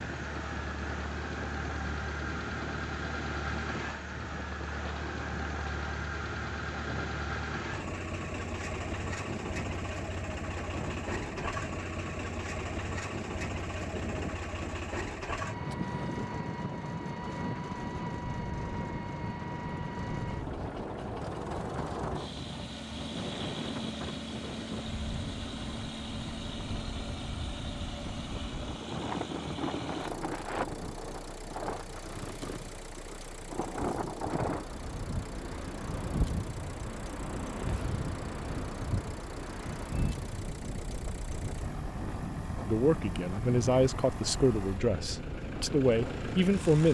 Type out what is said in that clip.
Work again when his eyes caught the skirt of her dress. Just away, even for a minute.